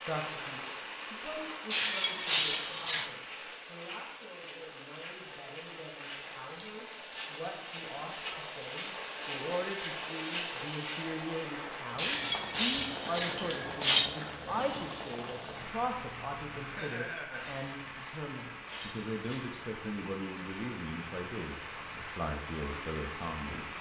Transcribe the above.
Exactly. Because it's noticeable how a lot feels it knows better than it tells us what to us to say in order to see the infuriated out. These are the sort of things which I should say that the prophet ought to consider and determine. Because I don't expect anybody would believe me if I did, replied the old fellow calmly.